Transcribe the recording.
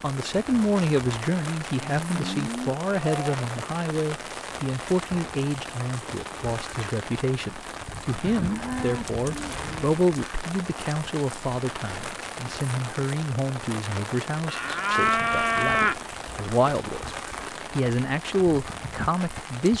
On the second morning of his journey, he happened to see far ahead of him on the highway the unfortunate aged man who had lost his reputation. To him, therefore, Bobo repeated the counsel of Father Time, and sent him hurrying home to his neighbor's house, so he got light, as Wild was. He has an actual comic vision